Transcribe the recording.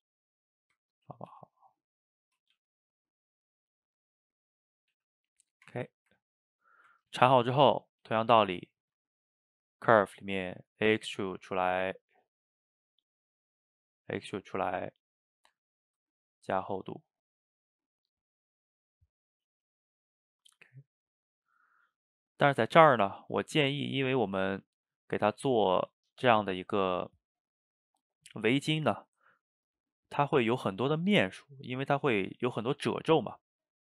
好不好 ？OK， 缠好之后，同样道理 ，curve 里面 AX2 出来 ，AX2 出来，加厚度。但是在这儿呢，我建议，因为我们给它做这样的一个围巾呢，它会有很多的面数，因为它会有很多褶皱嘛。